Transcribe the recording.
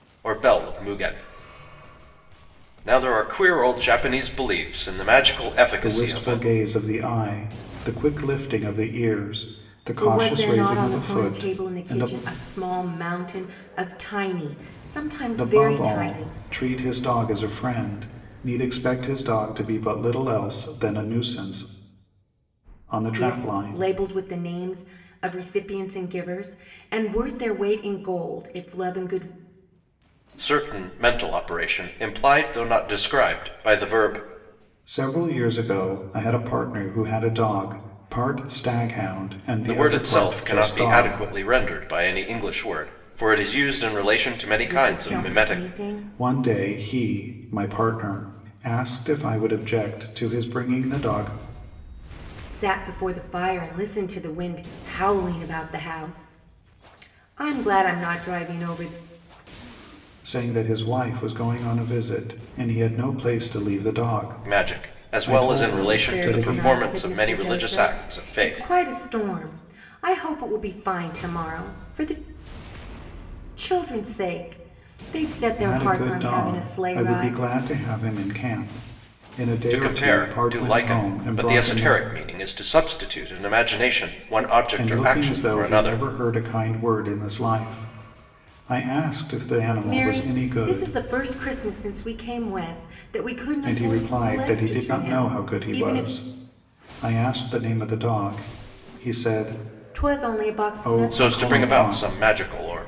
or belt with Mugen. Now there are queer old Japanese beliefs in the magical efficacy of it. The wistful gaze of the eye, the quick lifting of the ears, the cautious raising of the foot, table in the kitchen, a small mountain of tiny, sometimes very tiny. Treat his dog as a friend, need expect his dog to be but little else than a nuisance. On the trap line, labeled with the names of recipients and givers, and worth their weight in gold if love and good. Certain mental operation, implied though not described by the verb. Several years ago, I had a partner who had a dog, part staghound, and the word itself cannot be adequately rendered by any English word, for it is used in relation to many kinds of mimetic. One day he, my partner, asked if I would object to his bringing the dog. Sat before the fire and listened to the wind howling about the house. I'm glad I'm not driving over. Saying that his wife was going on a visit and he had no place to leave the dog. Magic, as well as in relation to the performance of many religious acts of faith. It's quite a storm. I hope it will be fine tomorrow, for the children's sake. They've set their hearts on having a sleigh ride. I would be glad to have him in camp. In a day to compare, to liken, but the esoteric meaning is to substitute in imagination one object or action for another. Never heard a kind word in his life. I asked if the animal was any good. This is the first Christmas since we came west that we couldn't afford. And he replied that he did not know how good he was. I asked the name of the dog. He said, "'Twas only a box of nuts." So as to bring about some magical or